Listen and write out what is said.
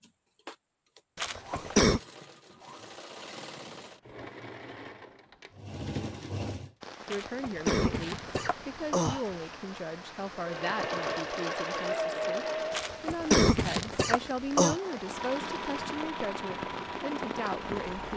To return here immediately, because you only can judge how far that might be pleasing to Mrs. Smith, and on this head I shall be no more disposed to question your judgment than to doubt your